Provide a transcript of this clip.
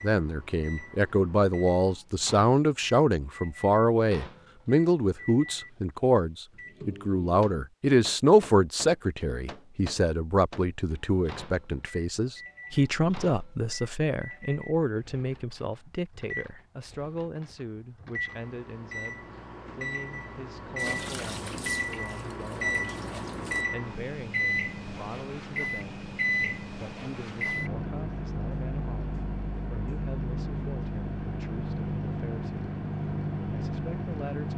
Then there came, echoed by the walls, the sound of shouting from far away, mingled with hoots and chords. It grew louder. "It is Snowford's secretary," he said abruptly to the two expectant faces. He trumped up this affair in order to make himself dictator. A struggle ensued, which ended in Zeb flinging his colossal arms around the young Irishman and bearing him bodily to the bank. But either Mr. Moorcock is not a man of honor, or you have misinformed him the true state of affairs here. I suspect the latter to